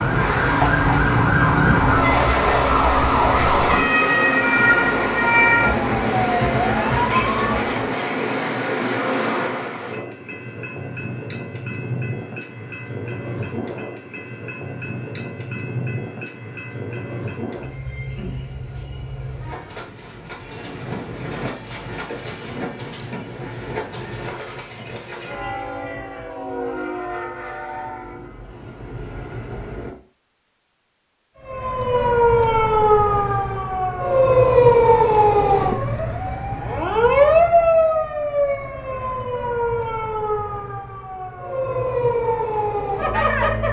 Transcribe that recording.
(no speech)